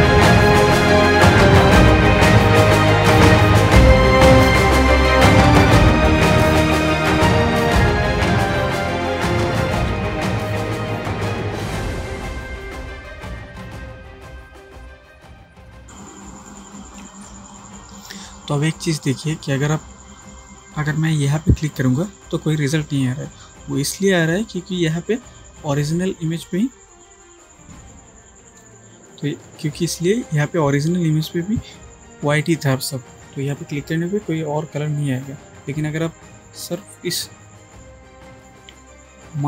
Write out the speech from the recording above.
तो अब एक चीज़ देखिए कि अगर मैं यहाँ पे क्लिक करूँगा तो कोई रिज़ल्ट नहीं आ रहा है। वो इसलिए आ रहा है क्योंकि यहाँ पे ओरिजिनल इमेज पे ही ओरिजिनल इमेज पे भी वाइट ही था सब। तो यहाँ पे क्लिक करने पे कोई और कलर नहीं आएगा। लेकिन अगर आप सिर्फ इस